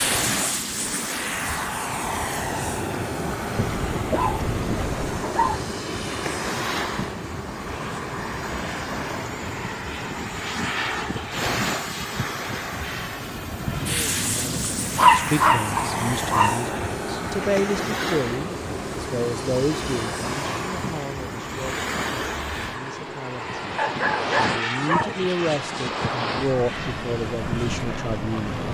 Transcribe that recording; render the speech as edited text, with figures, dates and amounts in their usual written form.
Big boats used to use boats to bail as to trade, as well as those who were immediately arrested and brought before the Revolutionary Tribunal.